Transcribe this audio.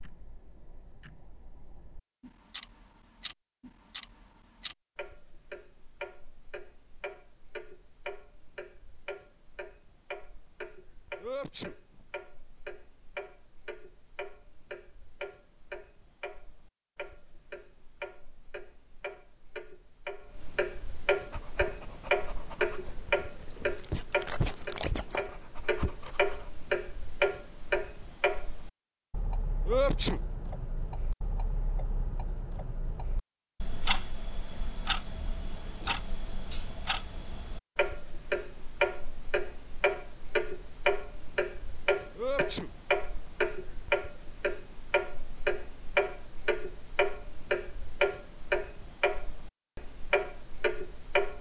Oops. Oops. Oops.